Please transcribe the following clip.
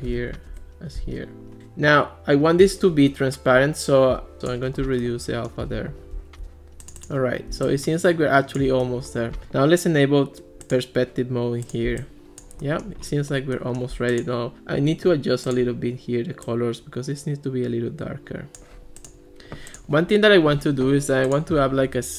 here as here. Now I want this to be transparent, so I'm going to reduce the alpha there. All right, so it seems like we're actually almost there. Now let's enable perspective mode here. Yeah, it seems like we're almost ready now. I need to adjust a little bit here the colors because this needs to be a little darker. One thing that I want to do is that I want to have like a